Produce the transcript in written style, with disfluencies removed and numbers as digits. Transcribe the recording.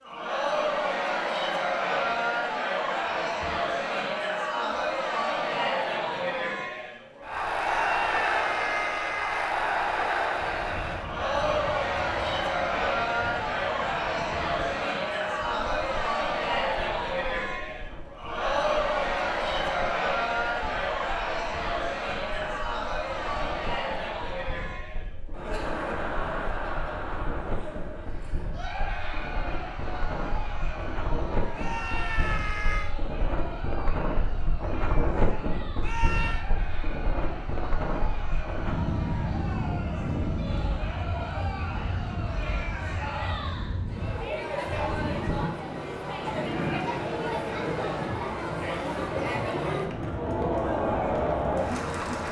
(no speech)